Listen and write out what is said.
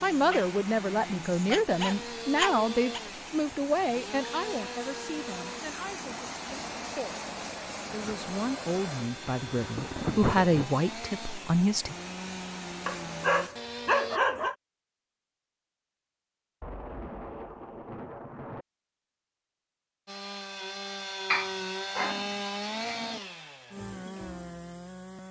My mother would never let me go near them, and now they've moved away, and I won't ever see them, and I think it's poor. There was one old youth by the river who had a white tip on his tail.